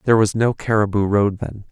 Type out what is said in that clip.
There was no Caribou Road then.